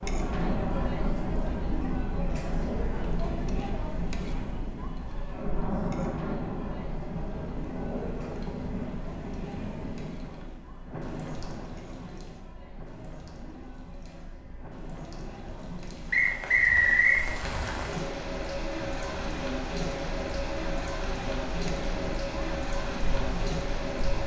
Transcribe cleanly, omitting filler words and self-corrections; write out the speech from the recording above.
(no speech)